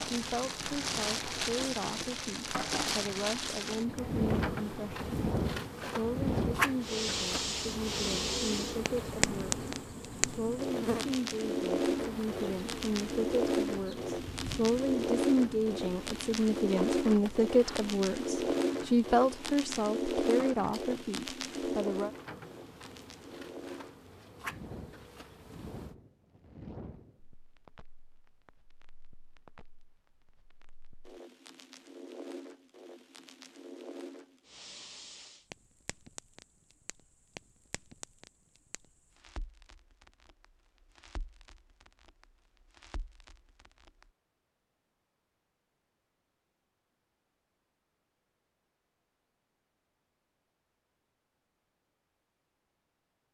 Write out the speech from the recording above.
He felt himself carried off his feet by the rush of incoherent impressions, slowly disengaging significance from the thicket of words, slowly disengaging its significance from the thicket of words. She felt herself carried off her feet by the rush.